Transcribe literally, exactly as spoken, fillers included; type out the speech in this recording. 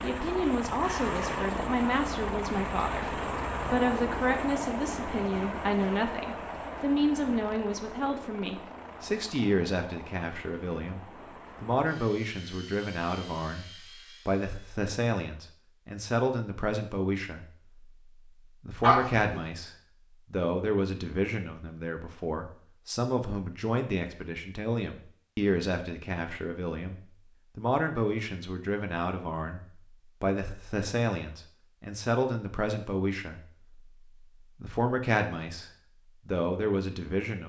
The opinion was also whispered that my master was my father, but of the correctness of this opinion I know nothing. The means of knowing was withheld from me. Sixty years after the capture of Ilium, the modern Boeotians were driven out of Arne by the Thessalians, and settled in the present Boeotia. The former Cadmeis, though there was a division of them there before, some of whom joined the expedition to Ilium. Years after the capture of Ilium, the modern Boeotians were driven out of Arne by the Thessalians, and settled in the present Boeotia. The former Cadmeis, though there was a division